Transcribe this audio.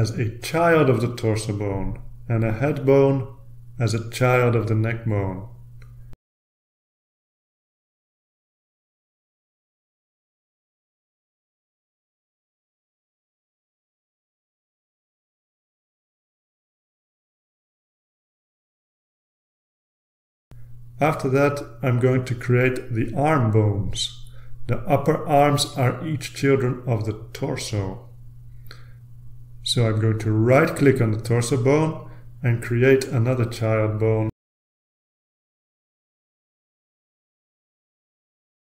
as a child of the torso bone, and a head bone as a child of the neck bone. After that, I'm going to create the arm bones. The upper arms are each children of the torso. So I'm going to right-click on the torso bone and create another child bone.